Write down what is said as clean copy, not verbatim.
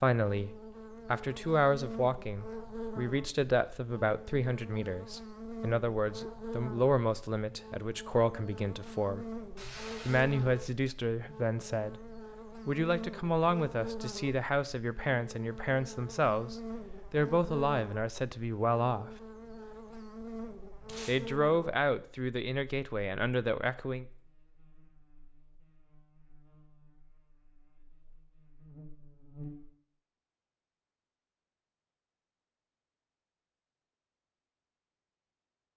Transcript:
Finally, after 2 hours of walking, we reached a depth of about 300 meters, in other words, the lowermost limit at which coral can begin to form. The man who had seduced her then said, "Would you like to come along with us to see the house of your parents and your parents themselves? They are both alive and are said to be well off." They drove out through the inner gateway and under the echoing